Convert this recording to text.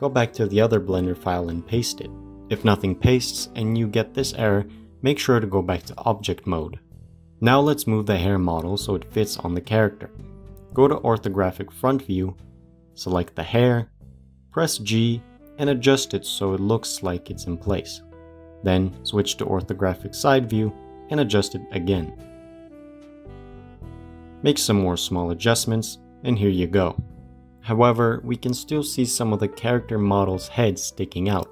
go back to the other Blender file and paste it. If nothing pastes and you get this error, make sure to go back to object mode. Now let's move the hair model so it fits on the character. Go to orthographic front view, select the hair, press G and adjust it so it looks like it's in place. Then switch to orthographic side view and adjust it again. Make some more small adjustments and here you go. However, we can still see some of the character model's head sticking out.